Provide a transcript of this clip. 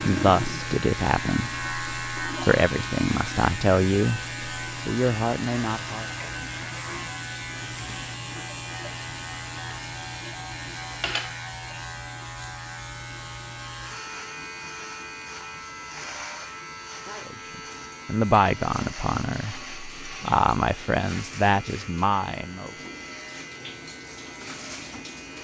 Thus did it happen. For everything must I tell you, so your heart may not harden. And the bygone upon earth. Ah, my friends, that is my most